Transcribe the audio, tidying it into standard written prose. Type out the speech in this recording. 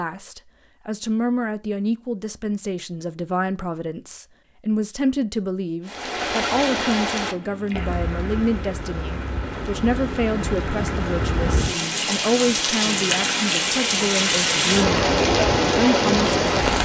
last as to murmur at the unequal dispensations of divine Providence, and was tempted to believe that all occurrences were governed by a malignant destiny, which never failed to oppress the virtuous, and always channeled the actions of such villains as the Blue Men, with uncommon success.